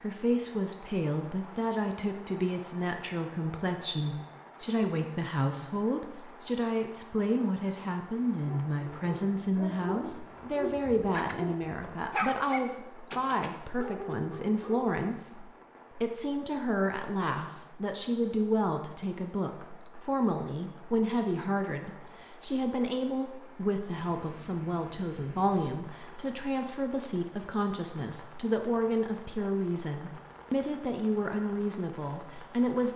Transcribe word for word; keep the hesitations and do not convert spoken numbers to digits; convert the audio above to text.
Her face was pale, but that I took to be its natural complexion. Should I wake the household? Should I explain what had happened and my presence in the house? They're very bad in America, but I've five perfect ones in Florence. It seemed to her at last that she would do well to take a book. Formerly, when heavy-hearted, she had been able, with the help of some well-chosen volume, to transfer the seat of consciousness to the organ of pure reason. Admitted that you were unreasonable, and it was